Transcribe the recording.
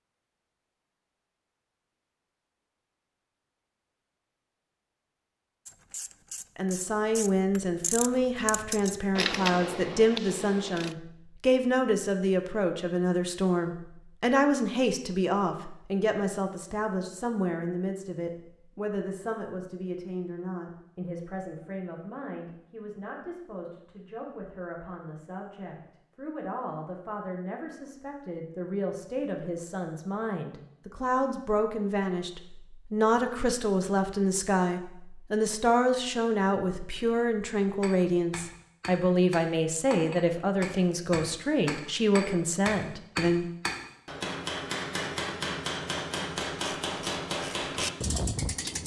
And the sighing winds and filmy, half-transparent clouds that dimmed the sunshine gave notice of the approach of another storm, and I was in haste to be off and get myself established somewhere in the midst of it, whether the summit was to be attained or not. In his present frame of mind, he was not disposed to joke with her upon the subject. Through it all, the father never suspected the real state of his son's mind. The clouds broke and vanished. Not a crystal was left in the sky, and the stars shone out with pure and tranquil radiance. I believe I may say that if other things go straight, she will consent. Then